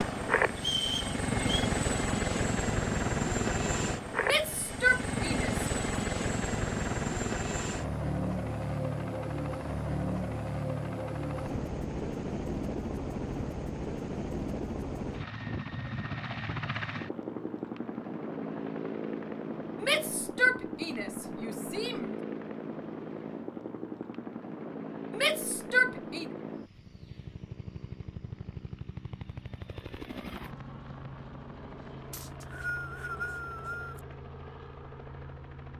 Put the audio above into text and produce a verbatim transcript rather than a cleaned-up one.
Mister Penis, you seem... Mister Penis...